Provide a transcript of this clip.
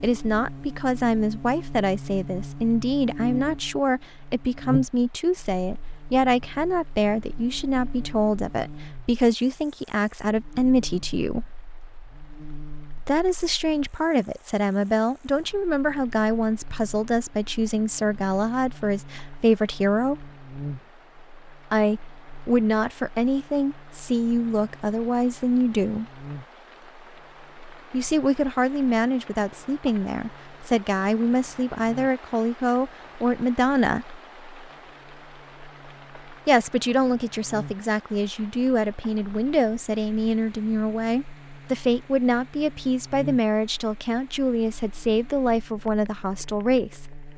It is not because I am his wife that I say this. Indeed, I am not sure it becomes me to say it. Yet I cannot bear that you should not be told of it, because you think he acts out of enmity to you." "That is the strange part of it," said Amabel. "Don't you remember how Guy once puzzled us by choosing Sir Galahad for his favorite hero? I would not for anything see you look otherwise than you do." "You see, we could hardly manage without sleeping there," said Guy. "We must sleep either at Colico or at Madonna." "Yes, but you don't look at yourself exactly as you do at a painted window," said Amy in her demure way. The fate would not be appeased by the marriage till Count Julius had saved the life of one of the hostile race.